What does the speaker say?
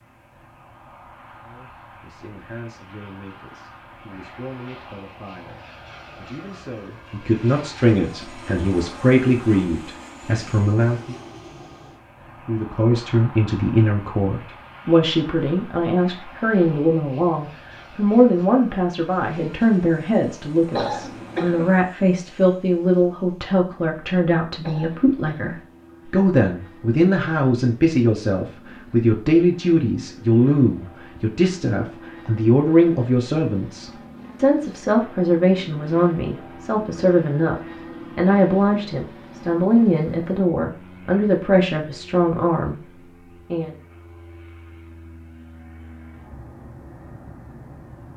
You see enhance of your makers. He was formerly qualified. But even so, he could not string it, and he was greatly grieved. As for Melanthe, through the cloister into the inner court. Was she pretty? I asked, hurrying the woman along, for more than one passer-by had turned their heads to look at us. And the rat-faced, filthy little hotel clerk turned out to be a bootlegger. Go then, within the house, and busy yourself with your daily duties, your loom, your distaff, and the ordering of your servants. A sense of self-preservation was on me, self-assertive enough, and I obliged him, stumbling in at the door, under the pressure of his strong arm, and